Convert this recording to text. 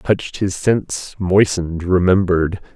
touched his since moistened, remembered